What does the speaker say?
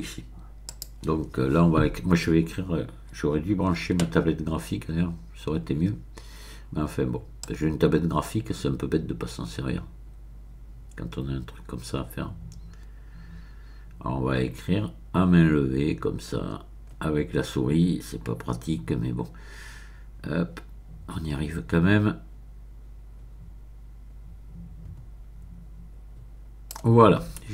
ici. Donc là, moi je vais écrire, j'aurais dû brancher ma tablette graphique d'ailleurs, ça aurait été mieux. Mais enfin bon, j'ai une tablette graphique, c'est un peu bête de ne pas s'en servir. Quand on a un truc comme ça à faire. Alors on va écrire à main levée, comme ça, avec la souris, c'est pas pratique, mais bon. Hop, on y arrive quand même. Voilà.